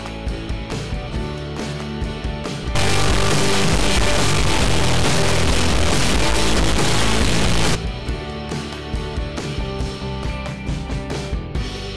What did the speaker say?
(no speech)